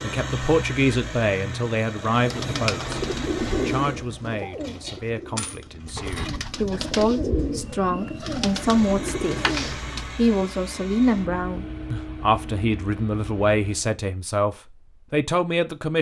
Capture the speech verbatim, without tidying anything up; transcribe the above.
and kept the Portuguese at bay until they had arrived with the boats. A charge was made and a severe conflict ensued. He was tall, strong, and somewhat stiff. He was also lean and brown. After he had ridden a little way, he said to himself, "They told me at the commission